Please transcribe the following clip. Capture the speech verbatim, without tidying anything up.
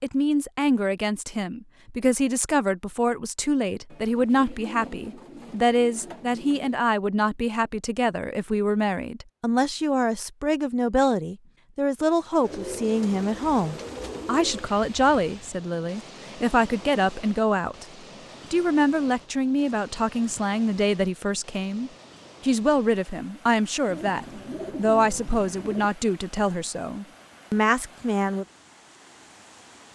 It means anger against him, because he discovered before it was too late that he would not be happy. That is, that he and I would not be happy together if we were married. Unless you are a sprig of nobility, there is little hope of seeing him at home. I should call it jolly, said Lily, if I could get up and go out. Do you remember lecturing me about talking slang the day that he first came? He's well rid of him, I am sure of that, though I suppose it would not do to tell her so. A masked man with